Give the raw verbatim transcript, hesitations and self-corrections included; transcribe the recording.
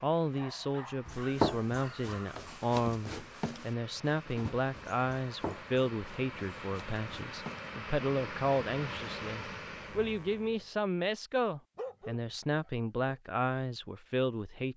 All these soldier police were mounted and armed, and their snapping black eyes were filled with hatred for Apaches. The peddler called anxiously, "Will you give me some mescal?" And their snapping black eyes were filled with hatred